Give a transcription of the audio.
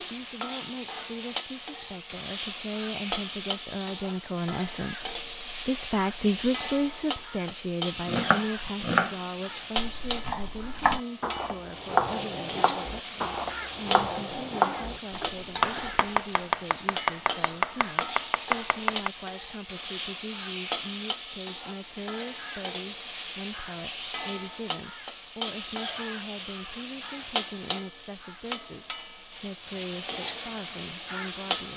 These developments lead us to suspect that Archaea and Pentagus are identical in essence. This fact is richly substantiated by the homeopathic law, which furnishes identical means of cure for organisms of X and when completing cycloacid and orchid can be of great use for sclerotina, which may likewise complicate the disease, in which case Macarius Berti and pellet may be given, or if mercury had been previously taken in excessive doses, Macarius 6000, 1 globule.